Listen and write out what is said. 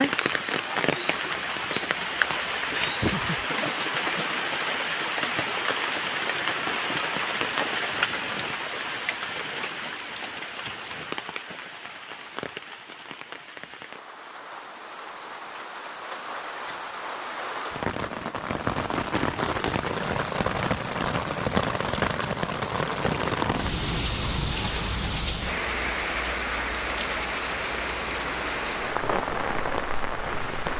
(no speech)